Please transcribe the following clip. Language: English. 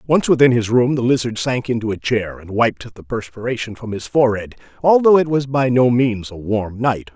Once within his room, the lizard sank into a chair and wiped the perspiration from his forehead, although it was by no means a warm night